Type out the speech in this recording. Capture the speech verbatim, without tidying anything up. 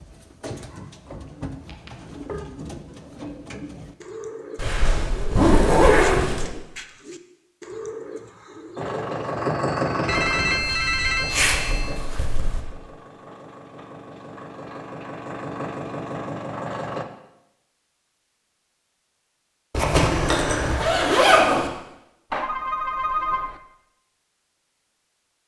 (no speech)